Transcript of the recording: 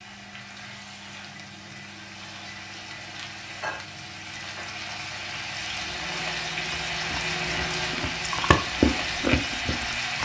(no speech)